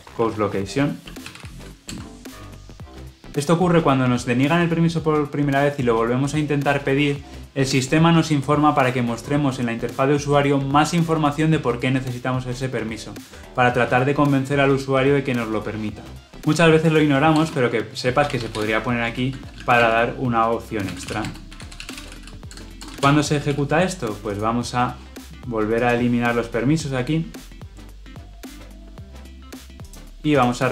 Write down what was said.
Code Location. Esto ocurre cuando nos deniegan el permiso por primera vez y lo volvemos a intentar pedir. El sistema nos informa para que mostremos en la interfaz de usuario más información de por qué necesitamos ese permiso, para tratar de convencer al usuario de que nos lo permita. Muchas veces lo ignoramos, pero que sepas que se podría poner aquí para dar una opción extra. ¿Cuándo se ejecuta esto? Pues vamos a volver a eliminar los permisos aquí y vamos a